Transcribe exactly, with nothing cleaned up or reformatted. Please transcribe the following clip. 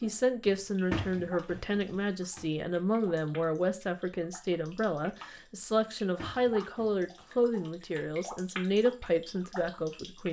He sent gifts in return to Her Britannic Majesty, and among them were a West African state umbrella, a selection of highly colored clothing materials, and some native pipes and tobacco for the Queen.